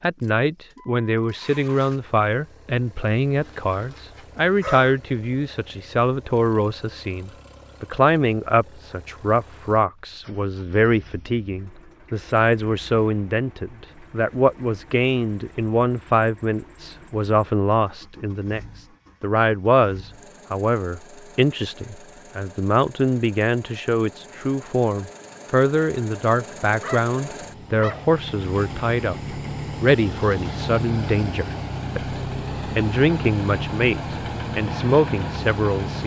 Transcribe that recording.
At night, when they were sitting around the fire and playing at cards, I retired to view such a Salvatore Rosa scene. The climbing up such rough rocks was very fatiguing. The sides were so indented that what was gained in 5 minutes was often lost in the next. The ride was, however, interesting, as the mountain began to show its true form. Further in the dark background, their horses were tied up, ready for any sudden danger, and drinking much mate and smoking several